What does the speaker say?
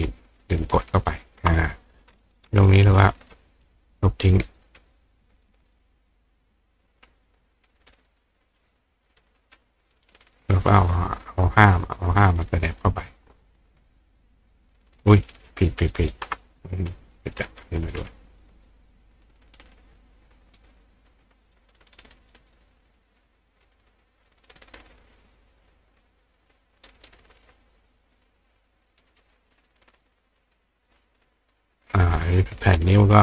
ดึงกดเข้าไปตรงนี้เราก็ลบทิ้งแล้วก็เอา5มาแสดงเข้าไปอุ้ยผิดไปจับนี่มาด้วยแผ่นนิ้วก็